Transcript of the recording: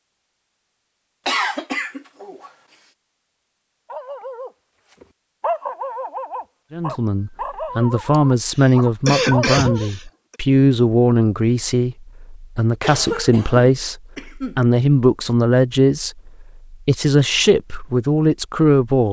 Gentleman, and the farmer's smelling of mutton brandy. Pews are worn and greasy, and the cassocks in place, and the hymn books on the ledges. It is a ship with all its crew aboard.